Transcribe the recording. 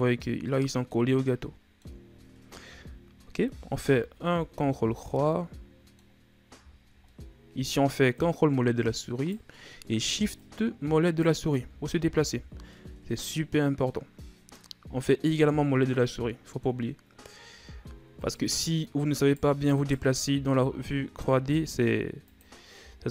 voyez que là ils sont collés au gâteau. Ok, on fait un CTRL-croix. Ici on fait CTRL molette de la souris et SHIFT molette de la souris pour se déplacer. C'est super important. On fait également molette de la souris, faut pas oublier. Parce que si vous ne savez pas bien vous déplacer dans la vue 3D, ça